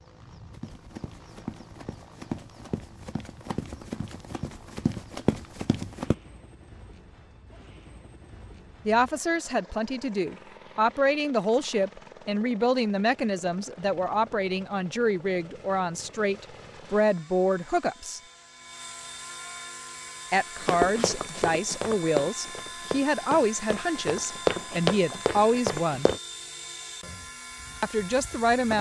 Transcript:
The officers had plenty to do, operating the whole ship and rebuilding the mechanisms that were operating on jury-rigged or on straight breadboard hookups. At cards, dice, or wheels, he had always had hunches, and he had always won. After just the right amount